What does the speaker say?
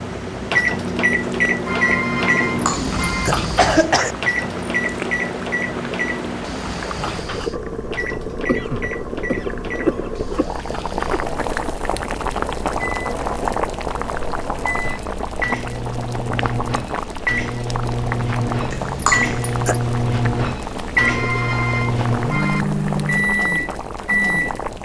(no speech)